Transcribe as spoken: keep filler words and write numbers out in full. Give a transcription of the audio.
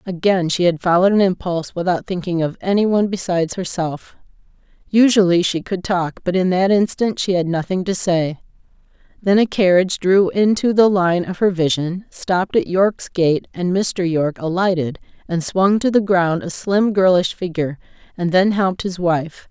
Again, she had followed an impulse without thinking of anyone besides herself. Usually she could talk, but in that instant she had nothing to say. Then a carriage drew into the line of her vision, stopped at York's gate, and Mister York alighted and swung to the ground a slim girlish figure, and then helped his wife.